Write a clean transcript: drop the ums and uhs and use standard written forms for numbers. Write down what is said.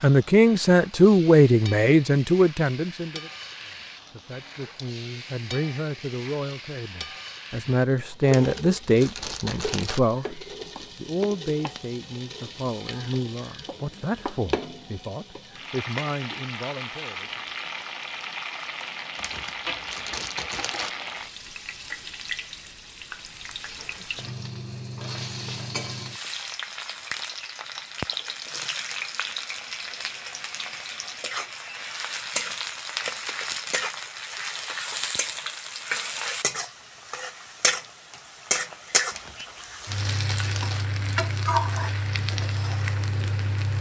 And the king sent 2 waiting maids and 2 attendants into the to fetch the queen and bring her to the royal table. As matters stand at this date, 1912, the old Bay State needs to follow a new law. What's that for? He thought, his mind involuntarily.